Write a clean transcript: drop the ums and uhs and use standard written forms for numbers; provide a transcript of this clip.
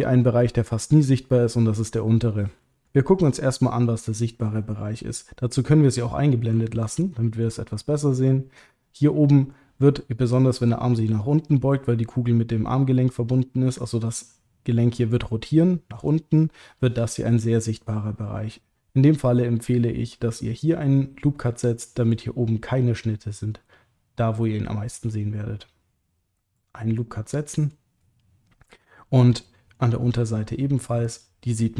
Ein Bereich, der fast nie sichtbar ist, und das ist der untere. Wir gucken uns erstmal an, was der sichtbare Bereich ist. Dazu können wir sie auch eingeblendet lassen, damit wir es etwas besser sehen. Hier oben wird, besonders wenn der Arm sich nach unten beugt, weil die Kugel mit dem Armgelenk verbunden ist, also das Gelenk hier wird rotieren, nach unten, wird das hier ein sehr sichtbarer Bereich. In dem Falle empfehle ich, dass ihr hier einen Loop Cut setzt, damit hier oben keine Schnitte sind. Da, wo ihr ihn am meisten sehen werdet. Einen Loop Cut setzen und an der Unterseite ebenfalls. Die sieht